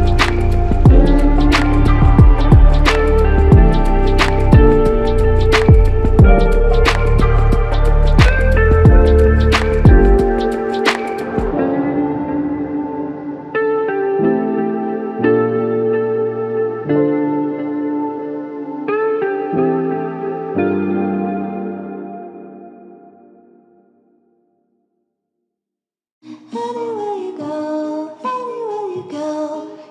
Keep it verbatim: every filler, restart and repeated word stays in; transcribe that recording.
Anywhere you go, anywhere you go,